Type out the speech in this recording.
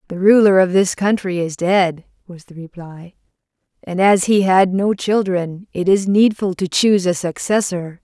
"The ruler of this country is dead," was the reply, "and as he had no children, it is needful to choose a successor.